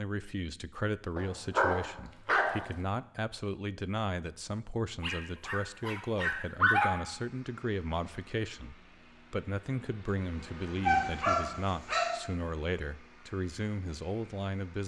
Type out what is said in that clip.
refused to credit the real situation. He could not absolutely deny that some portions of the terrestrial globe had undergone a certain degree of modification, but nothing could bring him to believe that he was not, sooner or later, to resume his old line of business.